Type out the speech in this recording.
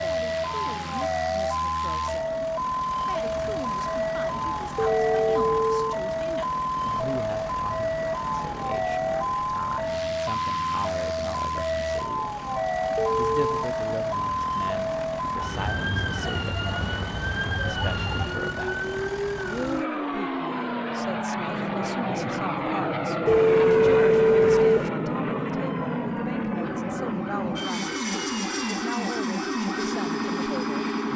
Very cool, Mr. Crow said. Very Coon was confined to his house by illness Tuesday night. We have talked about reconciliation all the time, something higher than all reconciliation. It is difficult to live amongst men because silence is so difficult, especially for a battle. Said Smith as soon as he saw the cards. George, who was standing on top of the table with the banknotes and silver dollars around his neck, was now ordered to descend from the table.